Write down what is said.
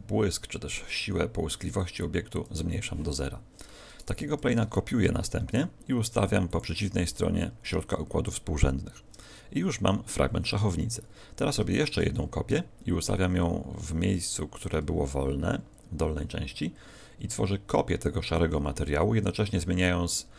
błysk czy też siłę połyskliwości obiektu zmniejszam do zera. Takiego plana kopiuję następnie i ustawiam po przeciwnej stronie środka układów współrzędnych. I już mam fragment szachownicy. Teraz robię jeszcze jedną kopię i ustawiam ją w miejscu, które było wolne, w dolnej części, i tworzę kopię tego szarego materiału, jednocześnie zmieniając